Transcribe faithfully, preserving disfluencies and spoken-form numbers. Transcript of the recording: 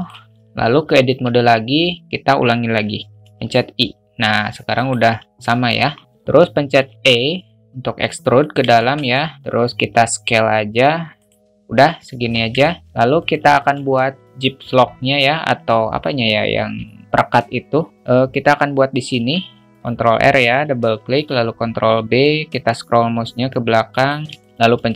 Lalu ke edit mode lagi, kita ulangi lagi. Pencet I. Nah, sekarang udah sama ya. Terus pencet E untuk extrude ke dalam ya. Terus kita scale aja. Udah segini aja. Lalu kita akan buat gyps lock-nya ya, atau apanya ya yang perekat itu. E, kita akan buat di sini. Ctrl R ya, double klik, lalu Ctrl B, kita scroll mouse-nya ke belakang, lalu pencet